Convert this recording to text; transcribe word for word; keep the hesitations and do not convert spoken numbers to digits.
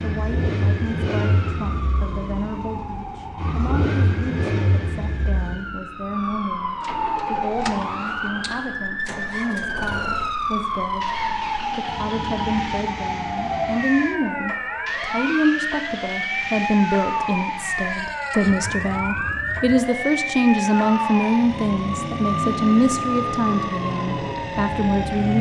The white lightning scarlet trunk of the venerable beech, among whose roots he had sat down, was there no more. The old man, the inhabitant of the ruinous cottage, was dead. The cottage had been pulled down, and a new one, tidy and respectable, had been built in its stead, said Mister Bell. It is the first changes among familiar things that make such a mystery of time to the young. Afterwards we